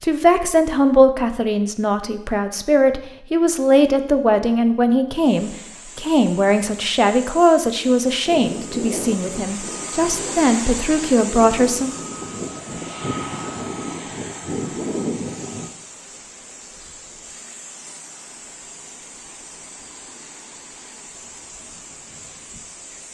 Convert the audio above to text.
To vex and humble Catherine's naughty, proud spirit, he was late at the wedding, and when he came wearing such shabby clothes that she was ashamed to be seen with him. Just then Petruchio brought her some...